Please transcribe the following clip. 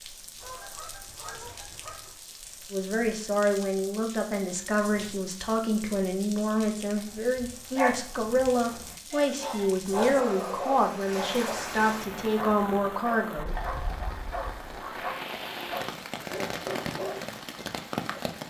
He was very sorry when he looked up and discovered he was talking to an enormous and very fierce gorilla. Twice he was nearly caught when the ship stopped to take on more cargo.